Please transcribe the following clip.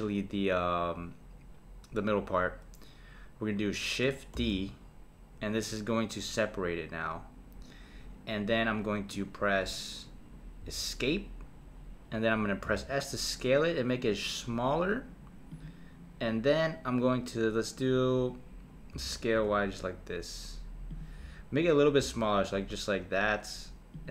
the middle part. We're going to do Shift D, and this is going to separate it now. And then I'm going to press Escape, and then I'm going to press S to scale it and make it smaller. And then I'm going to, let's do scale wide just like this. Make it a little bit smaller, so just like that.